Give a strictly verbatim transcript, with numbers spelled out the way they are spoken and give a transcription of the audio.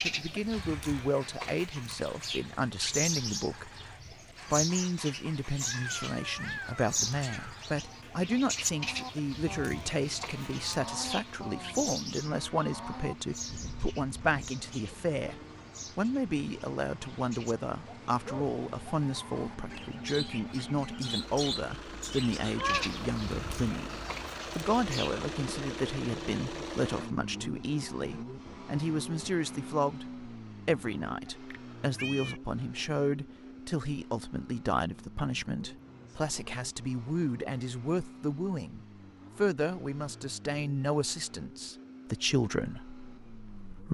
The beginner will do well to aid himself in understanding the book by means of independent information about the man, but I do not think that the literary taste can be satisfactorily formed unless one is prepared to put one's back into the affair. One may be allowed to wonder whether, after all, a fondness for practical joking is not even older than the age of the younger Pliny. The god, however, considered that he had been let off much too easily, and he was mysteriously flogged every night, as the wheels upon him showed, till he ultimately died of the punishment. Classic has to be wooed and is worth the wooing. Further, we must disdain no assistance, the children.